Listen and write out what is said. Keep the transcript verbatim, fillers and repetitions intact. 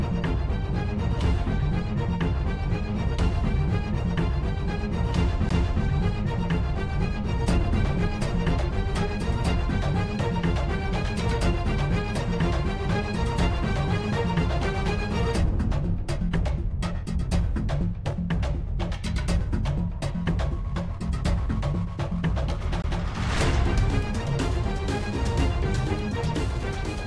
(no speech)